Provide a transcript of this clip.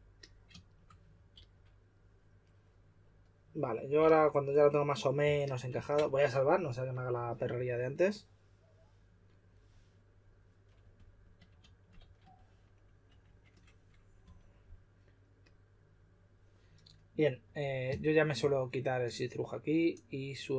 Vale, yo ahora cuando ya lo tengo más o menos encajado, voy a salvar, no sea que me haga la perrería de antes. Bien, yo ya me suelo quitar el ciruja aquí y su